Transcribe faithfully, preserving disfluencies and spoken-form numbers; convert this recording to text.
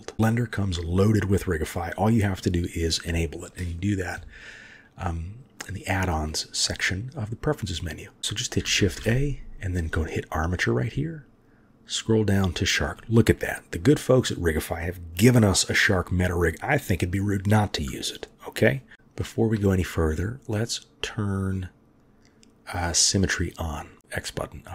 Blender comes loaded with Rigify. All you have to do is enable it, and you do that um, in the add-ons section of the preferences menu. So just hit Shift A and then go and hit Armature right here. Scroll down to Shark. Look at that. The good folks at Rigify have given us a Shark meta rig. I think it'd be rude not to use it. Okay? Before we go any further, let's turn uh, symmetry on. X button.